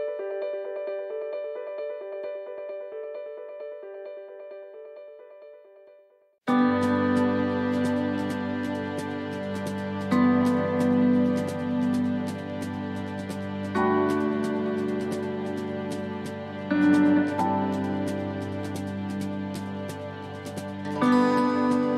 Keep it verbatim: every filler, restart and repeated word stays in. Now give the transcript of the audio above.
(no speech)